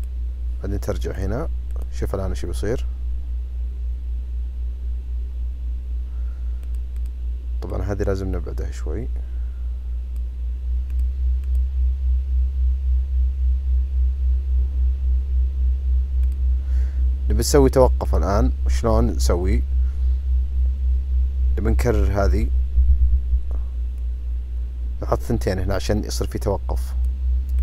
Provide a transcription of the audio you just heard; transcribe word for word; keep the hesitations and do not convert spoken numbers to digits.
بعدين ترجع هنا. شوف الآن ايش بيصير. طبعا هذه لازم نبعدها شوي. نبي نسوي توقف الآن. شلون نسوي؟ نبي نكرر هذه، نحط ثنتين هنا عشان يصير في توقف.